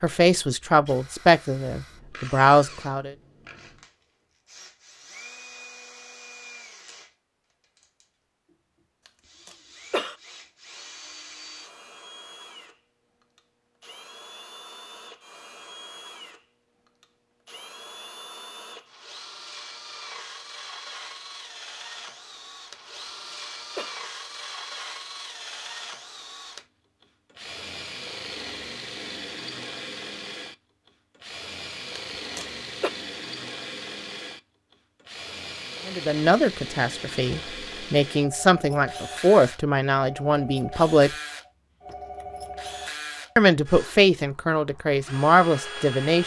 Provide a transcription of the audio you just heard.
Her face was troubled, speculative, the brows clouded. Another catastrophe, making something like the fourth, to my knowledge, one being public. Determined to put faith in Colonel de Craye's marvelous divination.